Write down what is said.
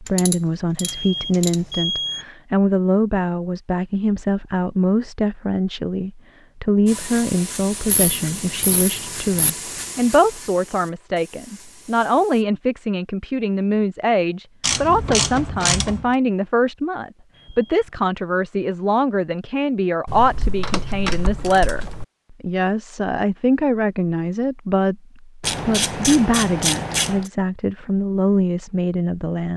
Brandon was on his feet in an instant, and with a low bow was backing himself out most deferentially to leave her in sole possession if she wished to rest. And both sorts are mistaken, not only in fixing and computing the moon's age, but also sometimes in finding the first month. But this controversy is longer than can be or ought to be contained in this letter. Yes, I think I recognize it, but be bad again, it exacted from the lowliest maiden of the land.